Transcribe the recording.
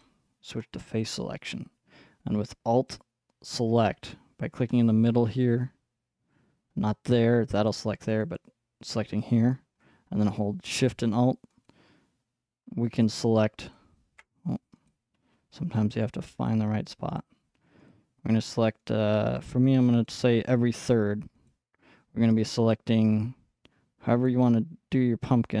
switch to face selection. And with Alt select, by clicking in the middle here, not there, that'll select there, but selecting here, and then hold Shift and Alt, we can select, sometimes you have to find the right spot. I'm going to select, for me, I'm going to say every third. We're going to be selecting however you want to do your pumpkin.